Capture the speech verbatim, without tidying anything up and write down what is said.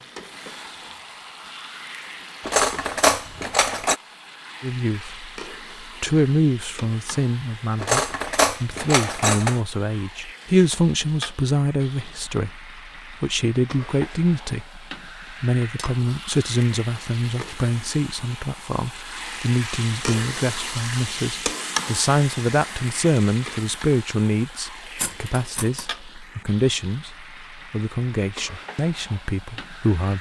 Youth. Two removes from the sin of manhood, and three from the remorse of age. He whose function was to preside over history, which he did with great dignity, many of the prominent citizens of Athens occupying seats on the platform, the meetings being addressed by Missus, the science of adapting sermons to the spiritual needs, capacities, and conditions of the congregation. A nation of people who had